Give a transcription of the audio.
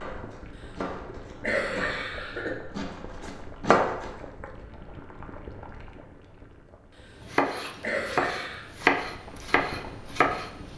(no speech)